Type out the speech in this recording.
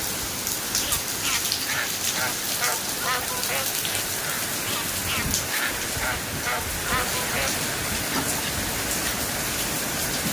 (no speech)